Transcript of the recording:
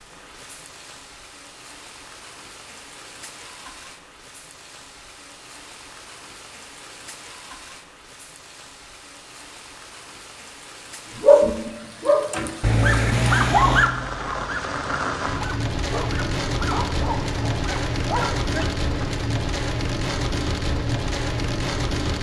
(no speech)